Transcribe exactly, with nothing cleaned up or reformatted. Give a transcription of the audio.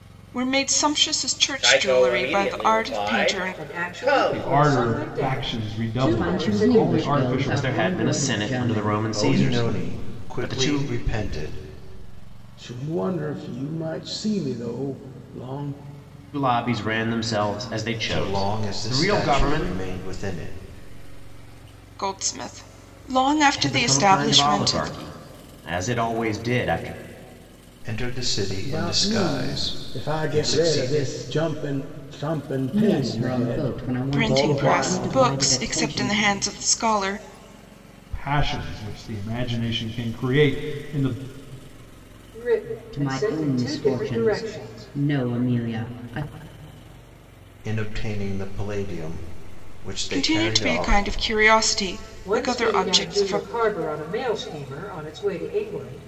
were made sumptuous as church I jewelry by the ardent painter. The ardor of factions redoubled. As there had been a senate under the Roman Caesars. But the two repented. Should wonder if you might see me though, long. The lobbies ran themselves as they chose. So long as the, the real government remained within it. Goldsmith. Long after the establishment of oligarchy, as it always did after. Entered the city in disguise. If I get rid of this jumping, thumping yes, printing press, books, except in the hands of the scholar. Passions which the imagination can create in the. Written to my own misfortunes. No, Amelia. I... In obtaining the palladium, which they continued to be off. A kind of curiosity, like other objects of a harbor on a mail steamer on its way to England.